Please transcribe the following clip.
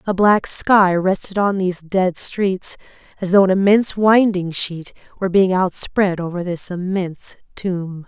A black sky rested on these dead streets, as though an immense winding sheet were being outspread over this immense tomb.